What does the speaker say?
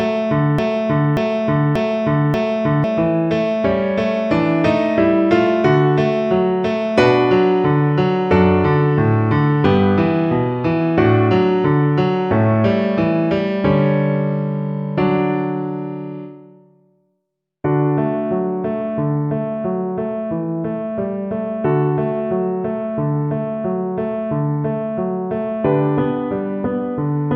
(no speech)